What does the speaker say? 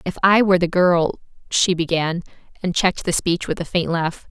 "If I were the girl," she began, and checked the speech with a faint laugh.